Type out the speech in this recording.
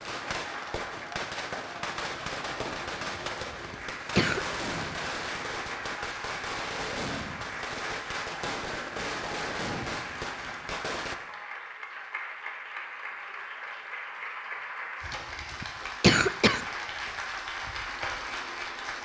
(no speech)